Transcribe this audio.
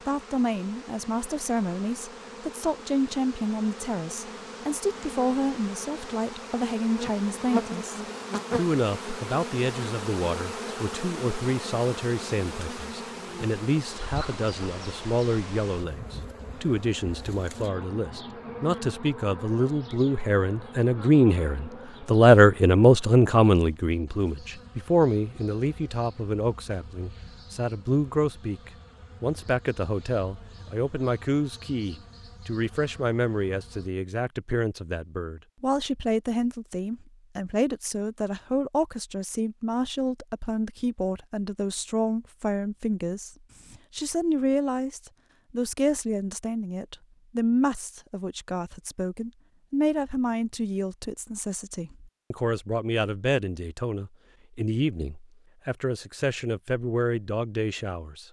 Darth Domain, as Master of Ceremonies, had stalked Jane Champion on the terrace and stood before her in the soft light of a hanging Chinese lanterns. True enough, about the edges of the water were 2 or 3 solitary sandpipers, and at least half a dozen of the smaller yellowlegs, 2 additions to my Florida list, not to speak of a little blue heron and a green heron, the latter in a most uncommonly green plumage. Before me, in the leafy top of an oak sapling, sat a blue grosbeak. Once back at the hotel, I opened my Coues key to refresh my memory as to the exact appearance of that bird. While she played the Handel theme, and played it so that a whole orchestra seemed marshalled upon the keyboard under those strong, firm fingers, she suddenly realized, though scarcely understanding it, the must of which Garth had spoken, and made up her mind to yield to its necessity. Chorus brought me out of bed in Daytona in the evening, after a succession of February dog-day showers.